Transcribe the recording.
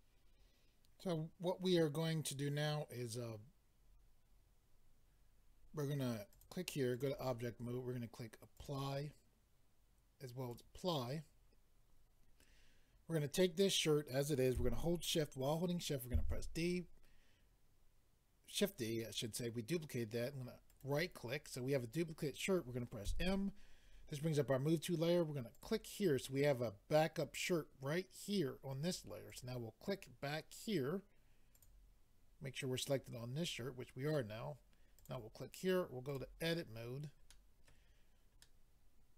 So what we are going to do now is we're going to click here, go to object mode. We're going to click apply as well as apply. We're going to take this shirt as it is. We're going to hold shift. While holding shift, we're going to press D. Shift D, I should say. We duplicate that. I'm going to right click. So we have a duplicate shirt. We're going to press M. This brings up our move to layer. We're going to click here. So we have a backup shirt right here on this layer. So now we'll click back here. Make sure we're selected on this shirt, which we are now. Now we'll click here. We'll go to edit mode.